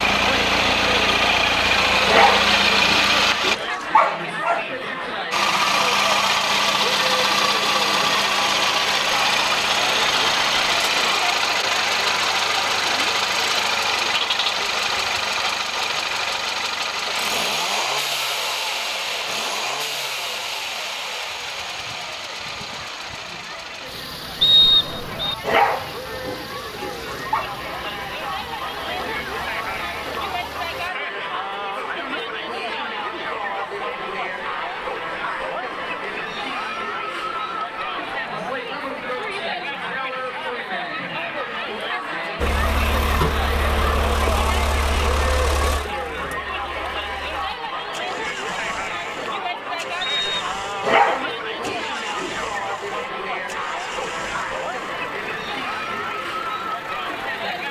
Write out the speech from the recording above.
(no speech)